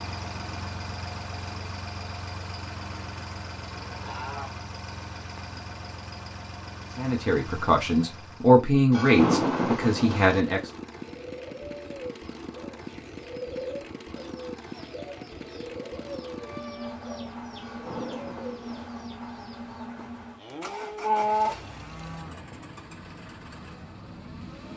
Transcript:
Sanitary precautions, or paying rates because he had an extra.